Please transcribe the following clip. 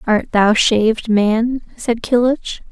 "Art thou shaved, man?" said Kilhuch.